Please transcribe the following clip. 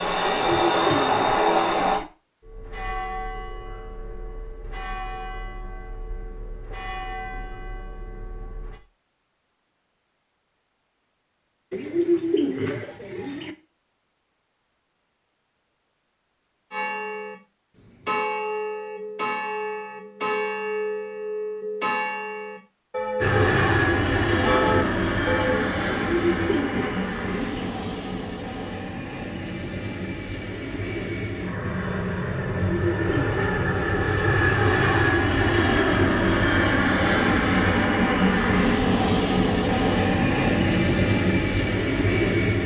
(no speech)